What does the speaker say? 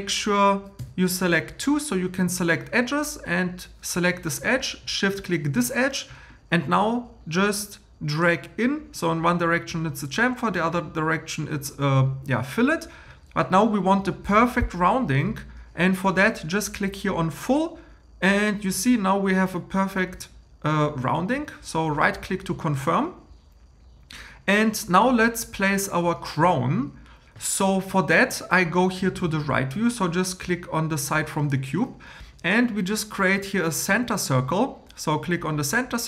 make sure you select 2, so you can select edges and select this edge, shift click this edge, and now just drag in. So in one direction it's a chamfer, the other direction it's a fillet. But now we want the perfect rounding, and for that just click here on full, and you see now we have a perfect rounding. So right click to confirm. And now let's place our crown. So for that I go here to the right view, so just click on the side from the cube, and we just create here a center circle. So click on the center